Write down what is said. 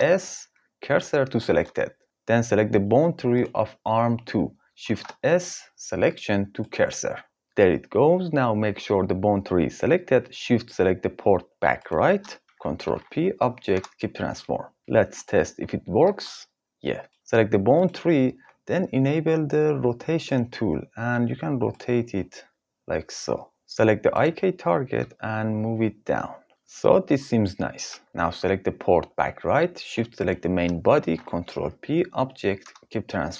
S, cursor to selected. Then select the bone tree of arm 2. Shift S, selection to cursor. There it goes. Now make sure the bone tree is selected. Shift select the port back right. Ctrl P, object, keep transform. Let's test if it works. Yeah. Select the bone tree, then enable the rotation tool and you can rotate it like so. Select the IK target and move it down. So this seems nice. Now select the port back right, shift select the main body, Ctrl P, object, keep transform.